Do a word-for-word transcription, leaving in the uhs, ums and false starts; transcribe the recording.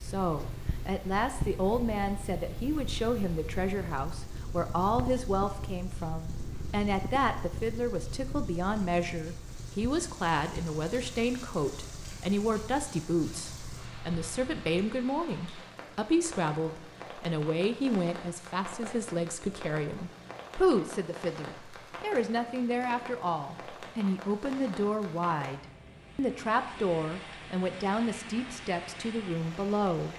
So, at last the old man said that he would show him the treasure house where all his wealth came from, and at that the fiddler was tickled beyond measure. He was clad in a weather-stained coat, and he wore dusty boots, and the servant bade him good morning. Up he scrabbled, and away he went as fast as his legs could carry him. "Pooh," said the fiddler, "there is nothing there after all," and he opened the door wide, the trap door, and went down the steep steps to the room below.